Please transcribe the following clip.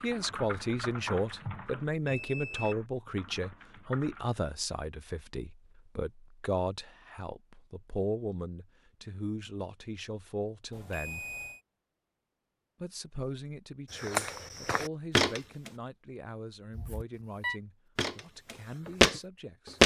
He has qualities, in short, that may make him a tolerable creature on the other side of 50. But God help the poor woman to whose lot he shall fall till then. But supposing it to be true that all his vacant nightly hours are employed in writing, what can be his subjects?